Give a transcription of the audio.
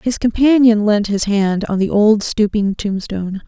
His companion leant his hand on the old stooping tombstone.